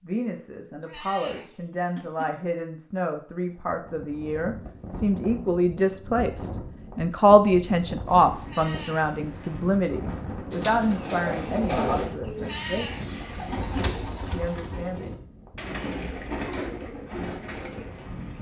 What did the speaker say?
Venuses and Apollos, condemned to lie hid in snow 3 parts of the year, seemed equally displaced, and called the attention off from the surrounding sublimity, without inspiring any altruistic faith. The understanding.